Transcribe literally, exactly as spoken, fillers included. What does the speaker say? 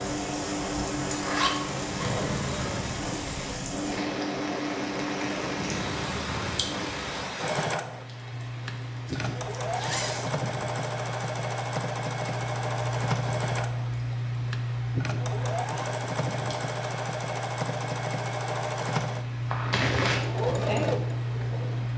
(no speech)